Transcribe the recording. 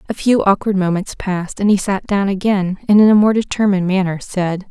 A few awkward moments passed, and he sat down again, and in a more determined manner said,